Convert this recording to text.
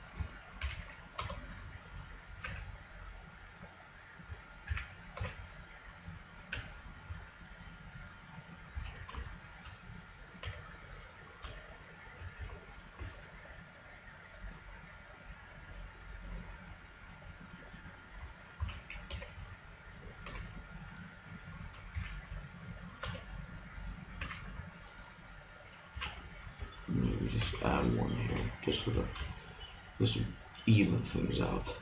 Maybe just add one here, just so that this will even things out.